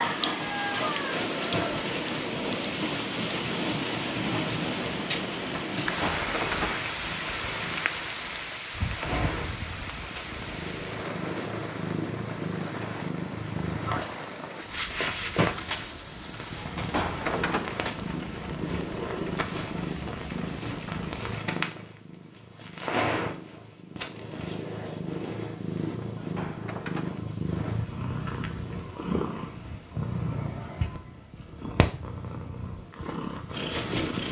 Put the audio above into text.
(no speech)